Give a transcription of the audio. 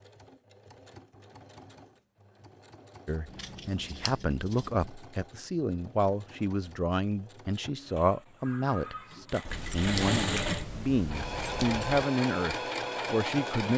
And she happened to look up at the ceiling while she was drawing, and she saw a mallet stuck in one of the beams between heaven and earth, for she could